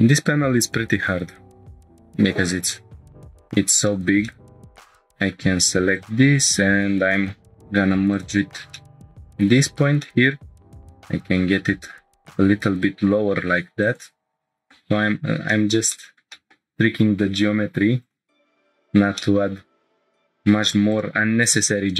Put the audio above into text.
This panel is pretty hard because it's so big. I can select this and I'm gonna merge it in this point here. I can get it a little bit lower like that. So I'm just tricking the geometry not to add much more unnecessary